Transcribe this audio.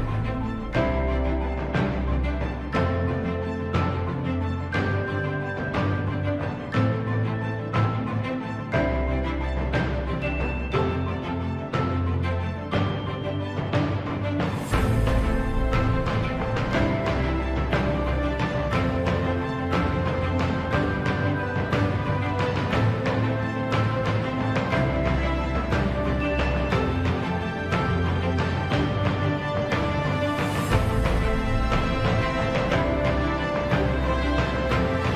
(no speech)